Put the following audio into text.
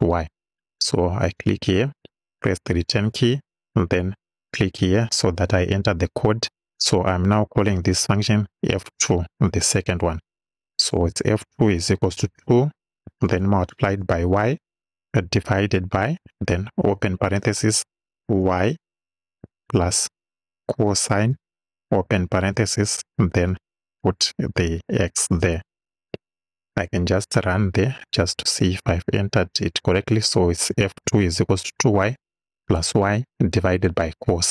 Y. So I click here, press the return key, and then click here so that I enter the code. So I'm now calling this function f2, the second one. So it's f2 is equals to 2, then multiplied by y, divided by, then open parenthesis, y plus cosine, open parenthesis, then put the x there. I can just run there just to see if I've entered it correctly. So it's f2 is equals to 2y plus y divided by cos.